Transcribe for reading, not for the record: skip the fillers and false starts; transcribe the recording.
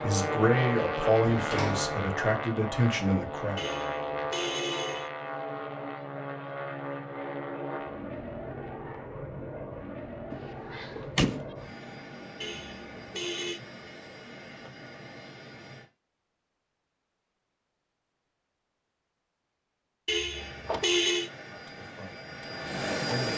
His gray, appalling face had attracted attention in the crowd.